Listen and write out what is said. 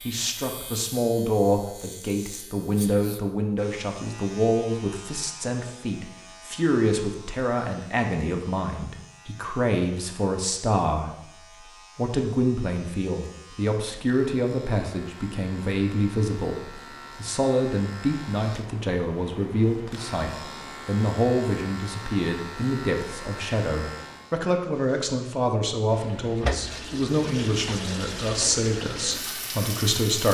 He struck the small door, the gate, the window shutters, the walls with fists and feet, furious with terror and agony of mind. He craves for a star. What did Gwynplaine feel? The obscurity of the passage became vaguely visible. The solid and deep night of the jail was revealed to sight. Then the whole vision disappeared in the depths of shadow. Recollect what our excellent father so often told us. He was no Englishman, and it thus saved us. Monte Cristo started.